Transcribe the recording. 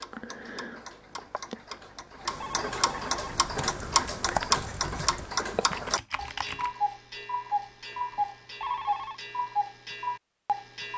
(no speech)